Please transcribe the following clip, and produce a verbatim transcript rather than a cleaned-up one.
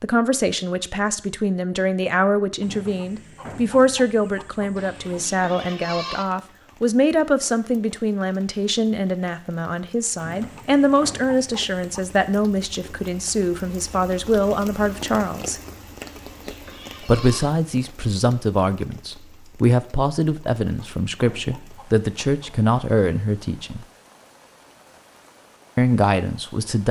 The conversation which passed between them during the hour which intervened, before Sir Gilbert clambered up to his saddle and galloped off, was made up of something between lamentation and anathema on his side, and the most earnest assurances that no mischief could ensue from his father's will on the part of Charles. But besides these presumptive arguments, we have positive evidence from Scripture that the Church cannot err in her teaching. Her guidance was to